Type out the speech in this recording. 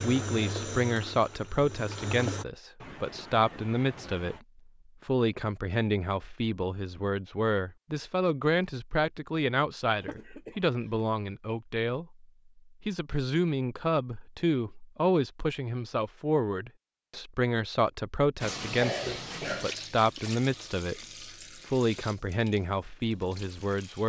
Weakly Springer sought to protest against this, but stopped in the midst of it, fully comprehending how feeble his words were. "This fellow Grant is practically an outsider. He doesn't belong in Oakdale. He's a presuming cub, too, always pushing himself forward." Springer sought to protest against this, but stopped in the midst of it, fully comprehending how feeble his words were.